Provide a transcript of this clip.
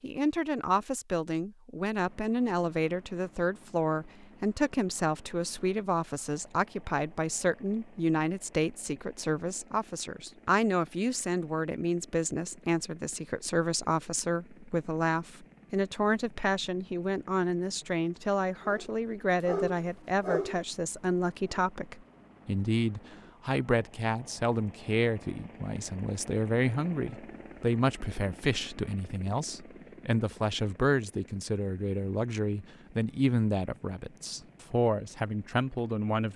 He entered an office building, went up in an elevator to the 3rd floor, and took himself to a suite of offices occupied by certain United States Secret Service officers. "I know if you send word it means business," answered the Secret Service officer with a laugh. In a torrent of passion he went on in this strain till I heartily regretted that I had ever touched this unlucky topic. "Indeed, high-bred cats seldom care to eat mice unless they are very hungry. They much prefer fish to anything else, and the flesh of birds they consider a greater luxury than even that of rabbits." Force, having trampled on one of